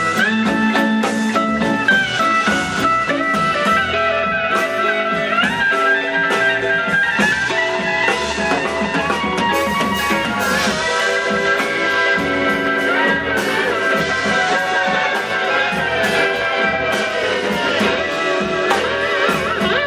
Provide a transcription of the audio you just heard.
(no speech)